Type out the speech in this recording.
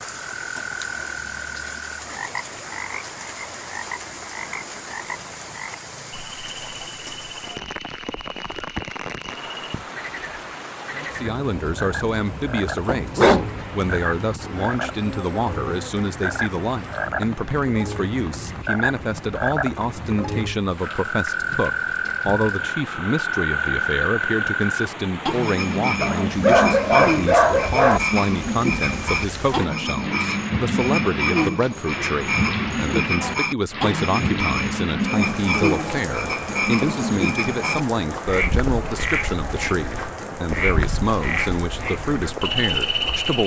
The islanders are so amphibious a race, when they are thus launched into the water as soon as they see the light, in preparing these for use, he manifested all the ostentation of a professed cook, although the chief mystery of the affair appeared to consist in pouring water in judicious quantities upon the slimy contents of his cocoanut shells, the celebrity of the breadfruit tree, and the conspicuous place it occupies in a Typee bill of fare, induces me to give at some length a general description of the tree, and the various modes in which the fruit is prepared. Vegetable